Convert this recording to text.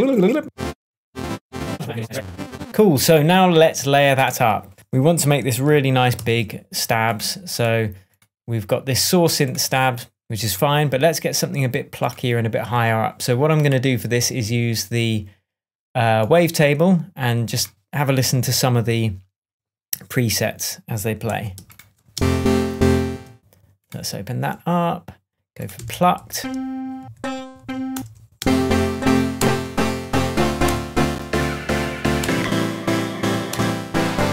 Cool, so now let's layer that up. We want to make this really nice big stabs. So we've got this Saw Synth stab, which is fine, but let's get something a bit pluckier and a bit higher up. So what I'm going to do for this is use the wavetable and just have a listen to some of the presets as they play. Let's open that up, go for plucked.